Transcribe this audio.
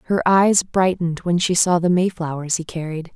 Her eyes brightened when she saw the mayflowers he carried.